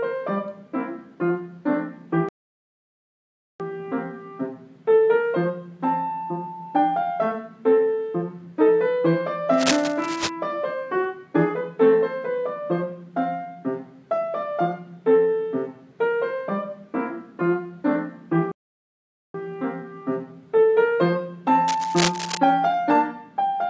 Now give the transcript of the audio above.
(no speech)